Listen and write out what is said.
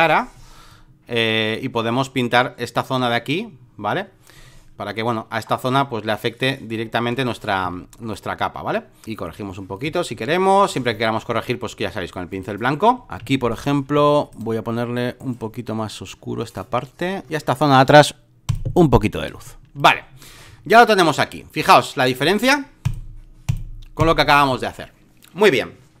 y podemos pintar esta zona de aquí, ¿vale? Para que, bueno, a esta zona pues le afecte directamente nuestra capa, ¿vale? Y corregimos un poquito si queremos. Siempre que queramos corregir, pues que ya sabéis, con el pincel blanco. Aquí, por ejemplo, voy a ponerle un poquito más oscuro esta parte. Y a esta zona de atrás un poquito de luz. Vale, ya lo tenemos aquí. Fijaos la diferencia con lo que acabamos de hacer. Muy bien.